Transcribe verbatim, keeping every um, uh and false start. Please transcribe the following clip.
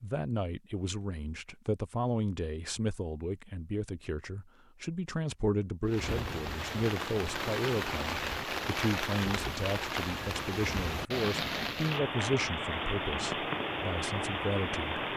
That night it was arranged that the following day Smith Oldwick and Bertha Kircher should be transported to British headquarters near the coast by aeroplane, the two planes attached to the Expeditionary Force being requisitioned for the purpose. By a sense of gratitude,